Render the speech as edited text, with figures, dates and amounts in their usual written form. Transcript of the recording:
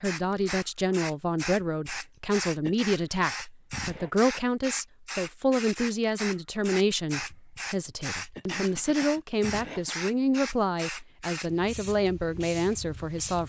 Her doughty Dutch general von Brederode counseled immediate attack, but the girl countess, though full of enthusiasm and determination, hesitated. And from the citadel came back this ringing reply, as the Knight of Leyenburg made answer for his sovereign.